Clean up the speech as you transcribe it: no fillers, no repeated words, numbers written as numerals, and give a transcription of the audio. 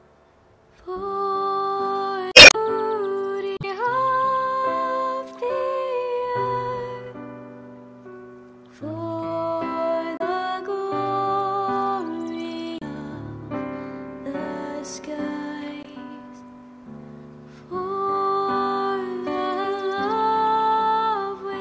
(no speech)